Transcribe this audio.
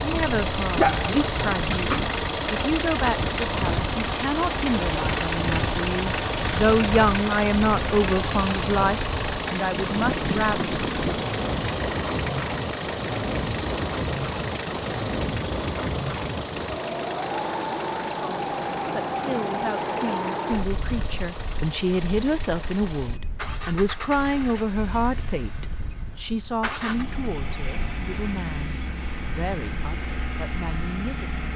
Never, Father, cried he. If you go back to the palace, you cannot hinder my coming after you. Though young, I am not over-fond of life, and I would much rather... but still without seeing a single creature. When she had hid herself in a wood, and was crying over her hard fate, she saw coming towards her a little man, very ugly but magnificent.